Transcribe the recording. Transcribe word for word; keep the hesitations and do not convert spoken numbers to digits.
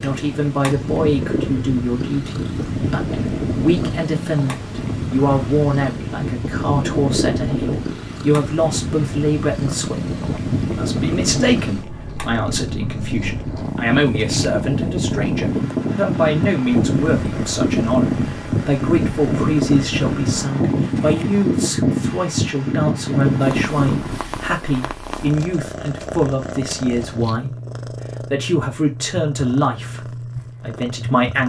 Not even by the boy could you do your duty, but, weak and effeminate, you are worn out like a cart horse at a hill. You have lost both labour and sweat. You must be mistaken, I answered in confusion. I am only a servant and a stranger, and am by no means worthy of such an honour. Thy grateful praises shall be sung by youths who thrice shall dance around thy shrine, happy in youth and full of this year's wine. That you have returned to life, I vented my anger.